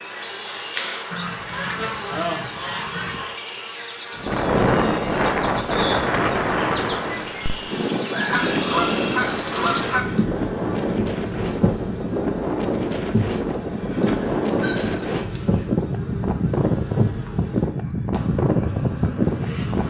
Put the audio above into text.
Oh,